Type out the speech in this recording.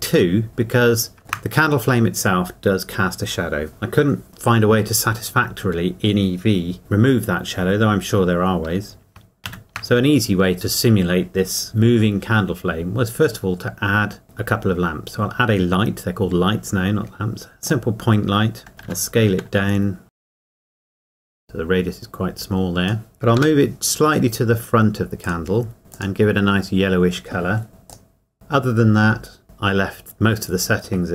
2 because the candle flame itself does cast a shadow. I couldn't find a way to satisfactorily in EV remove that shadow, though I'm sure there are ways. So an easy way to simulate this moving candle flame was first of all to add a couple of lamps. So I'll add a light, they're called lights now, not lamps. Simple point light. I'll scale it down. So the radius is quite small there. But I'll move it slightly to the front of the candle and give it a nice yellowish colour. Other than that, I left most of the settings